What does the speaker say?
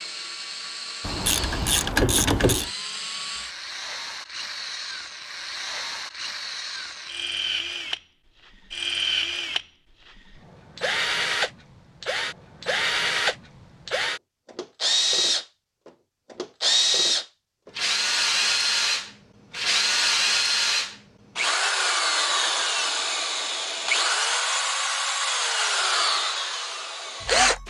(no speech)